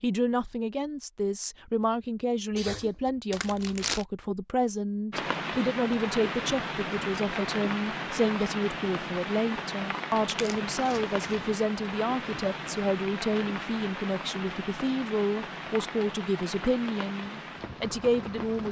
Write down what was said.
He drew nothing against this, remarking casually that he had plenty of money in his pocket for the present. He did not even take the checkbook which was offered him, saying that he would call for it later. Archibald himself, as representing the architects who held a retaining fee in connection with the cathedral, was called to give his opinion, and he gave it in almost